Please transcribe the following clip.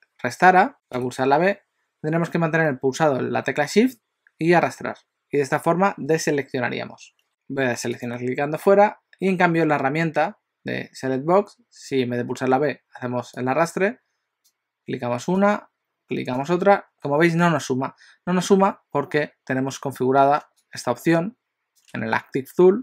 restar A, pulsar la B, tendremos que mantener pulsado la tecla Shift y arrastrar. Y de esta forma deseleccionaríamos. Voy a deseleccionar clicando fuera y en cambio la herramienta de Select Box, si en vez de pulsar la B hacemos el arrastre, clicamos una, clicamos otra, como veis no nos suma. No nos suma porque tenemos configurada esta opción en el Active Tool